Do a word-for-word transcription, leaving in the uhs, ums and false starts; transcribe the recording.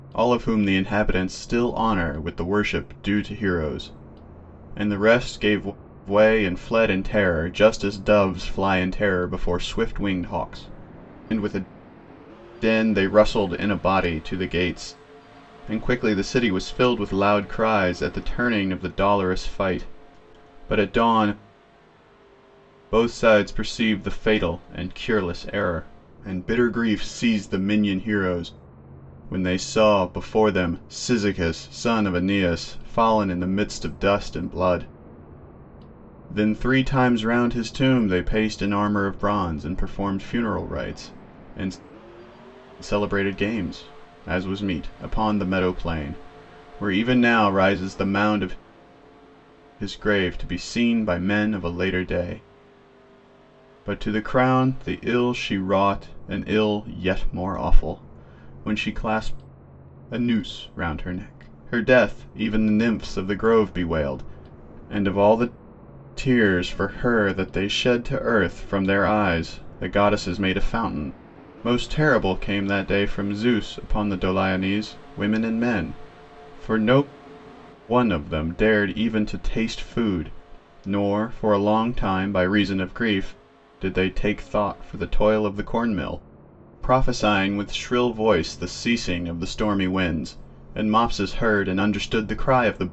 all of whom the inhabitants still honor with the worship due to heroes. And the rest gave way and fled in terror, just as doves fly in terror before swift-winged hawks. And with a din they rustled in a body to the gates, and quickly the city was filled with loud cries at the turning of the dolorous fight. But at dawn both sides perceived the fatal and cureless error, and bitter grief seized the Minyan heroes when they saw before them Cyzicus, son of Aeneas, fallen in the midst of dust and blood. Then three times round his tomb they paced in armor of bronze, and performed funeral rites, and celebrated games, as was meet, upon the meadow plain, where even now rises the mound of his grave, to be seen by men of a later day. But to the crown the ill she wrought, an ill yet more awful, when she clasped a noose round her neck. Her death even the nymphs of the grove bewailed, and of all the tears for her that they shed to earth from their eyes, the goddesses made a fountain. Most terrible came that day from Zeus upon the Doliones, women and men, for no one of them dared even to taste food, nor for a long time, by reason of grief, did they take thought for the toil of the corn-mill, prophesying with shrill voice the ceasing of the stormy winds. And Mopsus heard and understood the cry of the